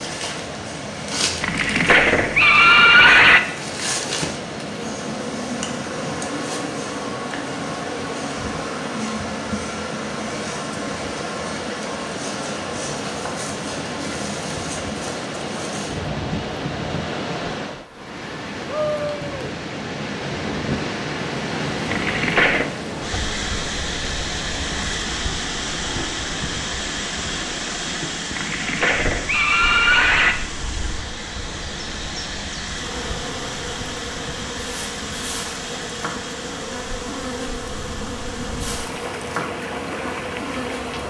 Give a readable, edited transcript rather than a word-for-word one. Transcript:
(no speech)